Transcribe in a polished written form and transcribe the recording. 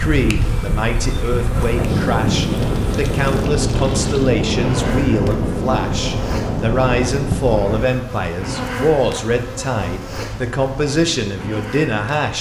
Creed, the mighty earthquake crash, the countless constellations wheel and flash, the rise and fall of empires, war's red tide, the composition of your dinner hash.